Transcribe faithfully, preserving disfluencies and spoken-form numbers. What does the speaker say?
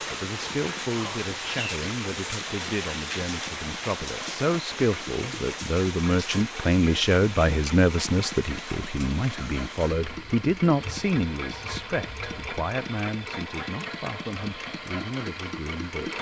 It was a skillful bit of chattering the detective did on the journey to the metropolis, so skillful that though the merchant plainly showed by his nervousness that he thought he might have been followed, he did not seemingly suspect the quiet man seated not far from him reading a little green book.